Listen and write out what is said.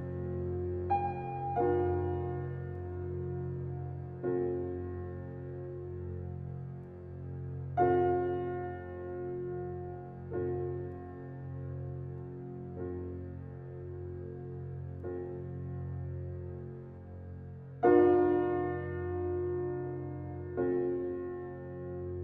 (no speech)